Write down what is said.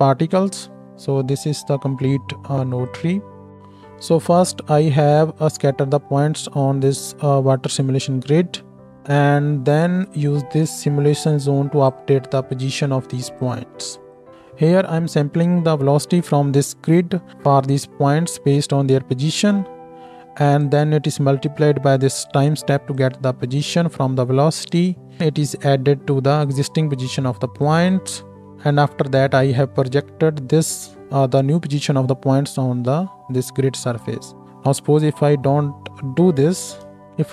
particles. So this is the complete node tree. So first I have scattered the points on this water simulation grid, and then use this simulation zone to update the position of these points. Here I am sampling the velocity from this grid for these points based on their position, and then it is multiplied by this time step to get the position from the velocity. It is added to the existing position of the points, and after that I have projected this the new position of the points on this grid surface. Now suppose if I don't do this, if